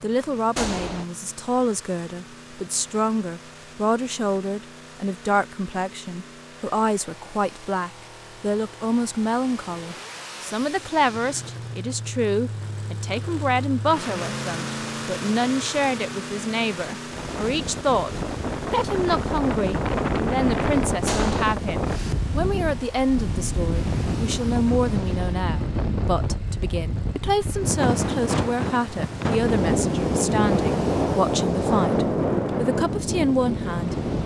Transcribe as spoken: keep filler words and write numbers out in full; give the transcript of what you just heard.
The little robber maiden was as tall as Gerda, but stronger, broader shouldered, and of dark complexion. Her eyes were quite black. They looked almost melancholy. Some of the cleverest, it is true, had taken bread and butter with them, but none shared it with his neighbour, for each thought, let him look hungry, and then the princess won't have him. When we are at the end of the story, we shall know more than we know now. But, to begin, they placed themselves close to where Hata, the other messenger, was standing, watching the fight. With a cup of tea in one hand,